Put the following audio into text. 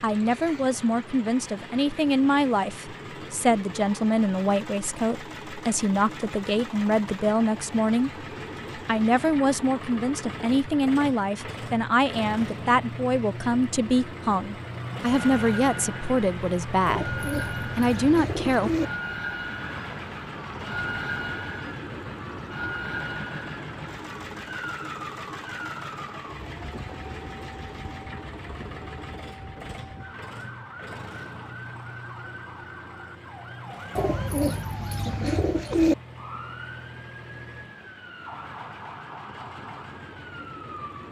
"I never was more convinced of anything in my life," said the gentleman in the white waistcoat, as he knocked at the gate and read the bill next morning. "I never was more convinced of anything in my life than I am that that boy will come to be hung. I have never yet supported what is bad, and I do not care."